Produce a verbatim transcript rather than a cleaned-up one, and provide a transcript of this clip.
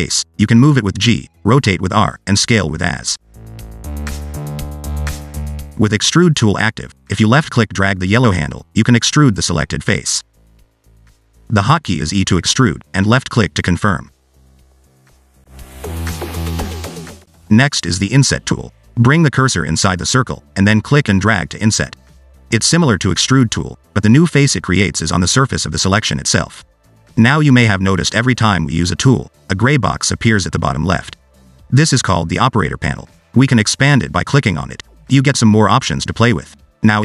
space. You can move it with G, rotate with R, and scale with Az. With Extrude tool active, if you left-click drag the yellow handle, you can extrude the selected face. The hotkey is E to extrude, and left-click to confirm. Next is the Inset tool. Bring the cursor inside the circle, and then click and drag to inset. It's similar to Extrude tool, but the new face it creates is on the surface of the selection itself. Now you may have noticed every time we use a tool, a gray box appears at the bottom left. This is called the operator panel. We can expand it by clicking on it. You get some more options to play with. Now